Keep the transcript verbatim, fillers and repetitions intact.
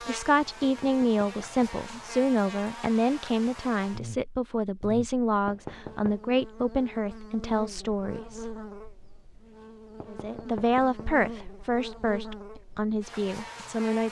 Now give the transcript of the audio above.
The Scotch evening meal was simple, soon over, and then came the time to sit before the blazing logs on the great open hearth and tell stories. The Vale of Perth first burst on his view. Summer nights